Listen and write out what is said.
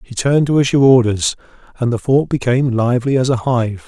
He turned to issue orders, and the fort became lively as a hive.